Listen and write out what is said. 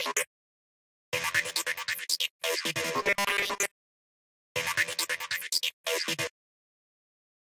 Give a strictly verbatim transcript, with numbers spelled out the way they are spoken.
(no speech)